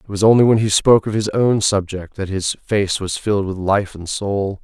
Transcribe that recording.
It was only when he spoke of his own subject that his face was filled with life and soul.